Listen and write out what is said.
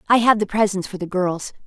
I have the presents for the girls.